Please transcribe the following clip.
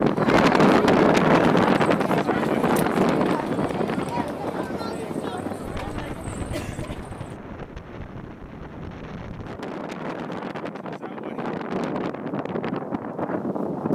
(no speech)